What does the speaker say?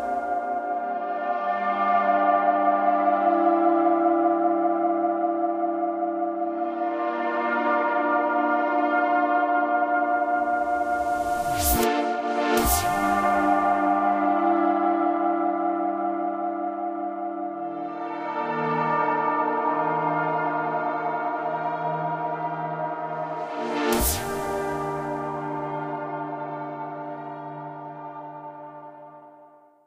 (no speech)